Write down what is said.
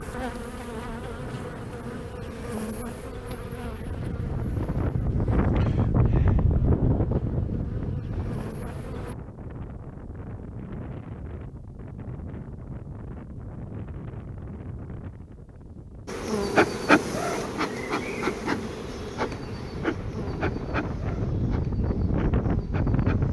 (no speech)